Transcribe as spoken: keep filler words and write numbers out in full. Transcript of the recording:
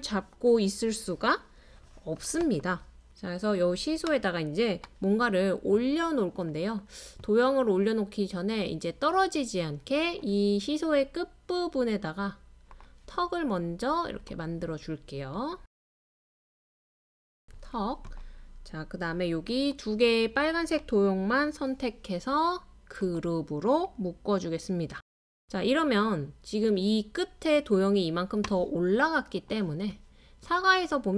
잡고 있을 수가 없습니다. 자, 그래서 요 시소에다가 이제 뭔가를 올려놓을 건데요. 도형을 올려놓기 전에 이제 떨어지지 않게 이 시소의 끝부분에다가 턱을 먼저 이렇게 만들어 줄게요. 턱. 자, 그 다음에 여기 두 개의 빨간색 도형만 선택해서 그룹으로 묶어 주겠습니다. 자, 이러면 지금 이 끝에 도형이 이만큼 더 올라갔기 때문에 사과에서 보면